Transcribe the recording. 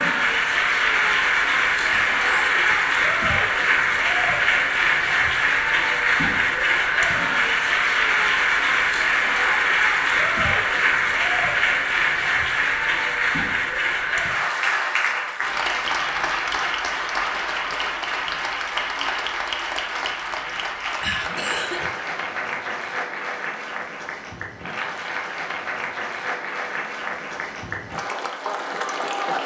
(no speech)